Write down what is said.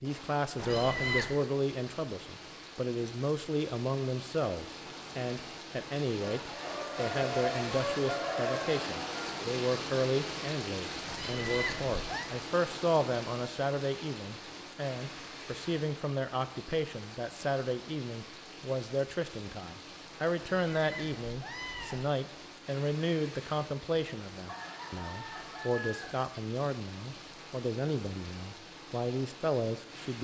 These classes are often disorderly and troublesome, but it is mostly among themselves, and, at any rate, they have their industrious avocation. They work early and late, and work hard. I first saw them on a Saturday evening, and, perceiving from their occupation that Saturday evening was their trysting time, I returned that evening se'nnight, and renewed the contemplation of them. Or does Scotland Yard know, or does anybody know, why these fellows should